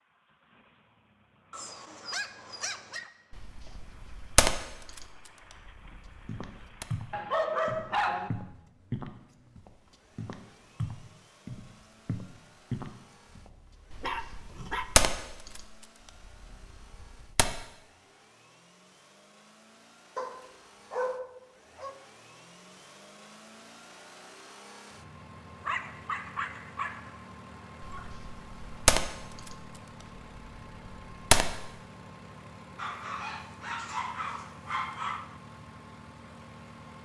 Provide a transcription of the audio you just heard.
(no speech)